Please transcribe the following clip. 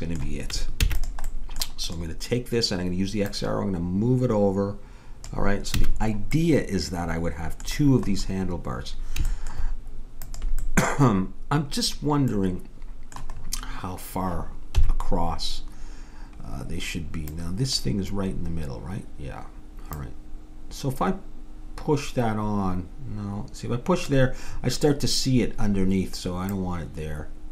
going to be it. So I'm going to take this and I'm going to use the X arrow. I'm going to move it over. All right, so the idea is that I would have 2 of these handlebars. I'm just wondering how far across they should be. Now this thing is right in the middle, right? Yeah. All right. So if I push that on, no, see, if I push there, I start to see it underneath, so I don't want it there.